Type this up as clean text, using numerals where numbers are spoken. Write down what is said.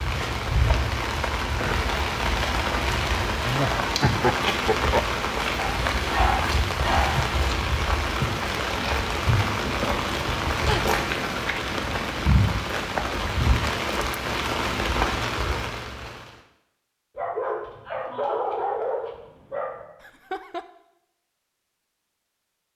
(no speech)